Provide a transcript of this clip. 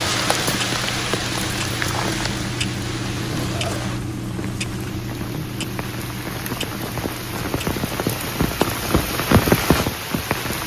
(no speech)